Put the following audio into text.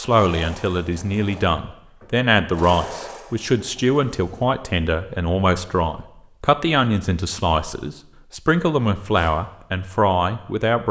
slowly until it is nearly done. Then add the rice, which should stew until quite tender and almost dry. Cut the onions into slices, sprinkle them with flour and fry without